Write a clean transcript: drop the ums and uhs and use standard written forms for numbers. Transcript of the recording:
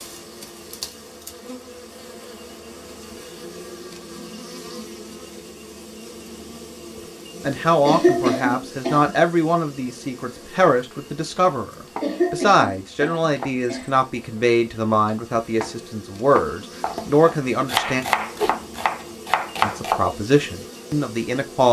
And how often, perhaps, has not every one of these secrets perished with the discoverer? Besides, general ideas cannot be conveyed to the mind without the assistance of words, nor can the understanding of proposition of the inequality